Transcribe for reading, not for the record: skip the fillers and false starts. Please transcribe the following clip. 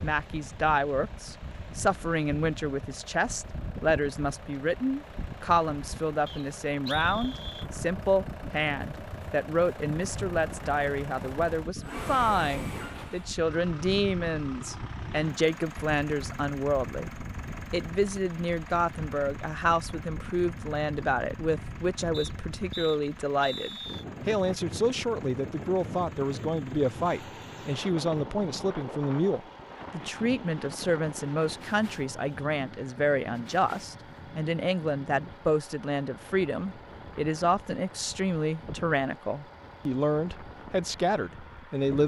Mackey's Dye Works, suffering in winter with his chest, letters must be written, columns filled up in the same round, simple hand that wrote in Mr. Lett's diary how the weather was fine, the children demons, and Jacob Flanders unworldly. It visited near Gothenburg a house with improved land about it, with which I was particularly delighted. Hale answered so shortly that the girl thought there was going to be a fight, and she was on the point of slipping from the mule. The treatment of servants in most countries, I grant, is very unjust, and in England, that boasted land of freedom, it is often extremely tyrannical. He learned, had scattered, and they lived